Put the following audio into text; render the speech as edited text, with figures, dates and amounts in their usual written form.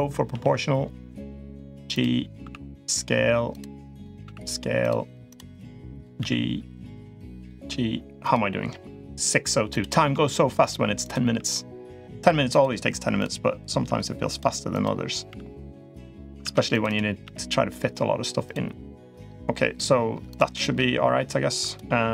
for proportional, G, scale, G. How am I doing? 6:02. Time goes so fast when it's 10 minutes. 10 minutes always takes 10 minutes, but sometimes it feels faster than others. Especially when you need to try to fit a lot of stuff in. Okay, so that should be all right, I guess.